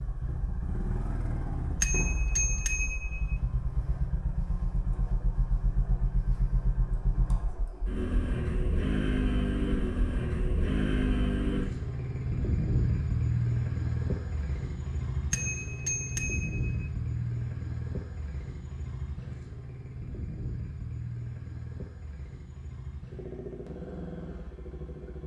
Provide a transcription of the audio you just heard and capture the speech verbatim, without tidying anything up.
(no speech)